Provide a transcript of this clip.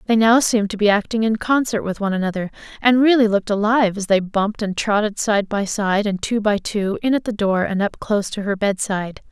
They now seemed to be acting in concert with one another, and really looked alive as they bumped and trotted side by side and 2 by 2 in at the door and up close to her bedside.